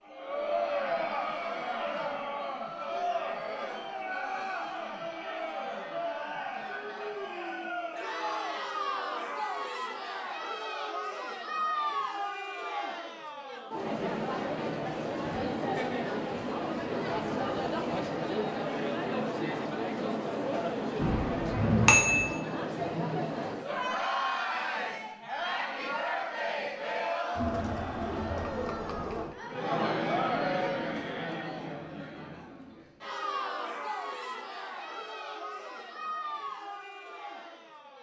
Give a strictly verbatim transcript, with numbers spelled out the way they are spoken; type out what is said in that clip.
(no speech)